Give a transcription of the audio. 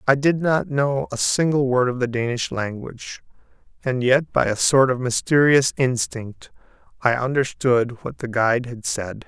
I did not know a single word of the Danish language, and yet by a sort of mysterious instinct, I understood what the guide had said.